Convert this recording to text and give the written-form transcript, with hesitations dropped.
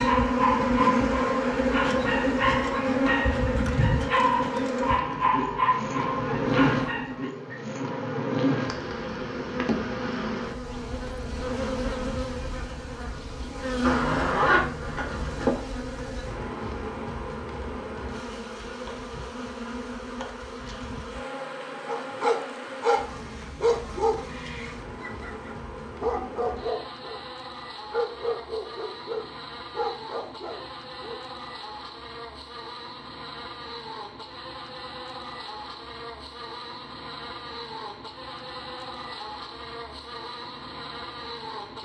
(no speech)